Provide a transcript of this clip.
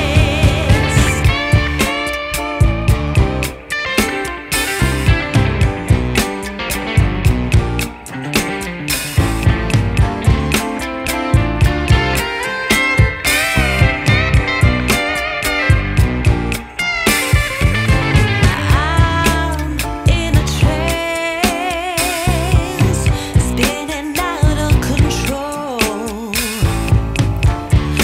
(no speech)